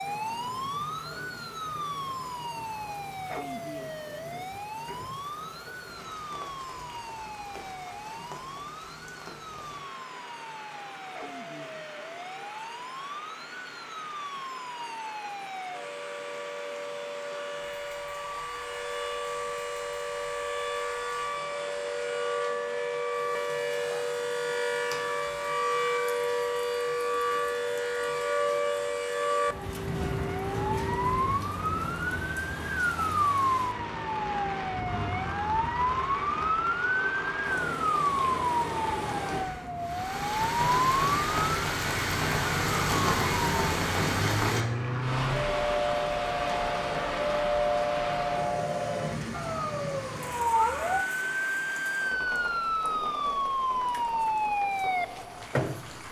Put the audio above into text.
(no speech)